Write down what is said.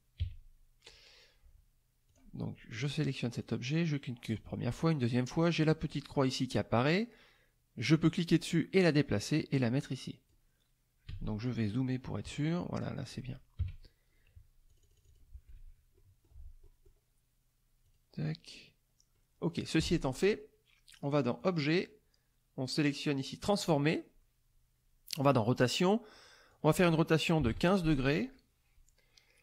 Donc je sélectionne cet objet, je clique une première fois, une deuxième fois, j'ai la petite croix ici qui apparaît, je peux cliquer dessus et la déplacer et la mettre ici. Donc je vais zoomer pour être sûr, voilà, là c'est bien. Tac. Ok, ceci étant fait, on va dans Objet, on sélectionne ici Transformer, on va dans Rotation, on va faire une rotation de 15 degrés,